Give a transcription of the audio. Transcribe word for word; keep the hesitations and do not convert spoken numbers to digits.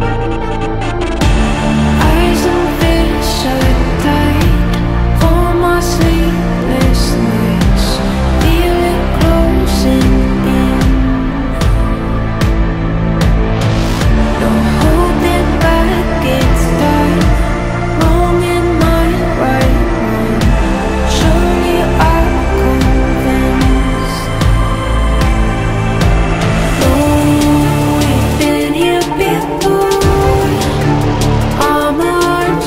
(no speech)